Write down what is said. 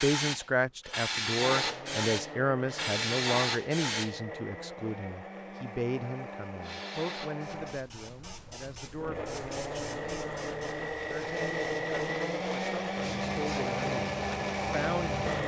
Phazon scratched at the door, and as Aramis had no longer any reason to exclude him, he bade him come in. Both went into the bedroom, but as the door closed, D'Artagnan, who had room for some time, stayed in the room, found him